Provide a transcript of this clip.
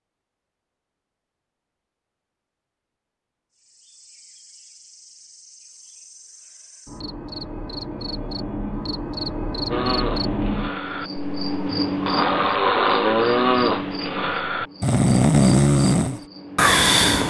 (no speech)